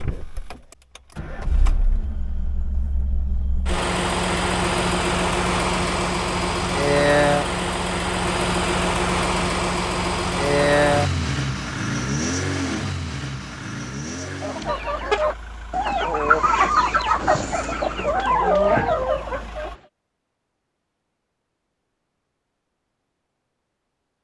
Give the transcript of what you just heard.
(no speech)